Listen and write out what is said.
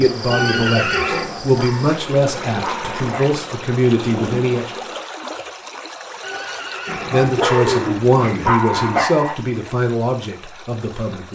body of electors will be much less apt to convulse the community with any than the choice of one who was himself to be the final object of the public